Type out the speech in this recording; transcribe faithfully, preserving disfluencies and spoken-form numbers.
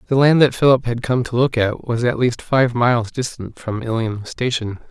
The land that Philip had come to look at was at least five miles distant from Ilium Station,